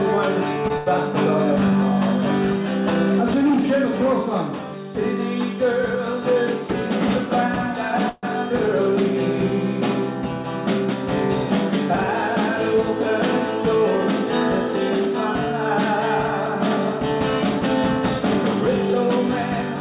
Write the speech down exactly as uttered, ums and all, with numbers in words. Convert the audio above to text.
(no speech)